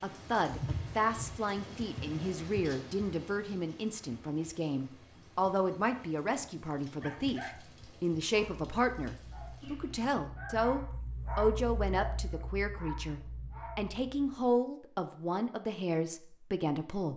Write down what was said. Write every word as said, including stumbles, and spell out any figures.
A thud of fast-flying feet in his rear didn't divert him an instant from his game, although it might be a rescue party for the thief, in the shape of a partner. Who could tell? So, Ojo went up to the queer creature, and taking hold of one of the hairs, began to pull.